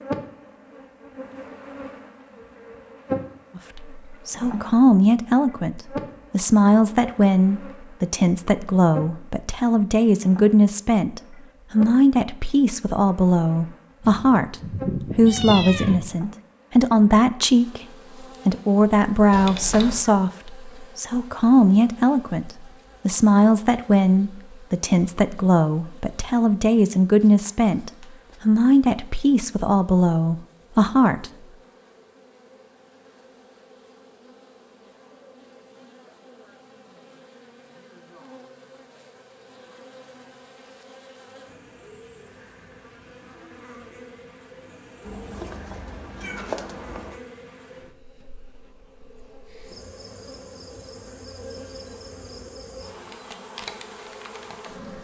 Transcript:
So calm yet eloquent, the smiles that win, the tints that glow, but tell of days in goodness spent, a mind at peace with all below, a heart whose love is innocent. And on that cheek, and o'er that brow so soft, so calm yet eloquent, the smiles that win, the tints that glow, but tell of days in goodness spent, a mind at peace with all below, a heart